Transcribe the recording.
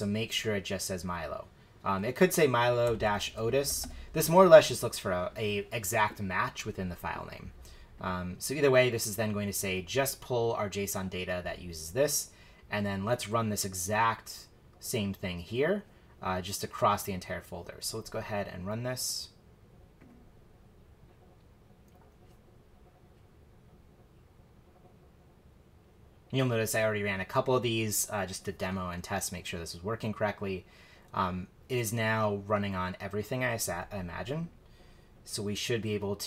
So make sure it just says Milo. It could say Milo-Otis. This more or less just looks for a exact match within the file name. So either way, this is then going to say just pull our JSON data that uses this, and then let's run this exact same thing here, just across the entire folder. So let's go ahead and run this. You'll notice I already ran a couple of these just to demo and test, make sure this is working correctly. It is now running on everything I imagine. So we should be able